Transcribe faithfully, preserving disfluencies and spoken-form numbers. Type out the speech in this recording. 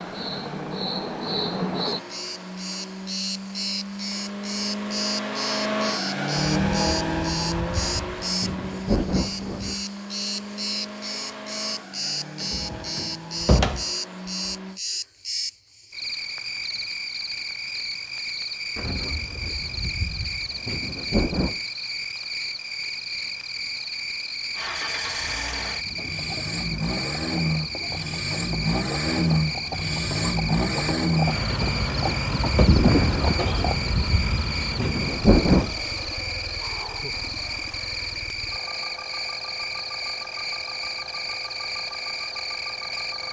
(no speech)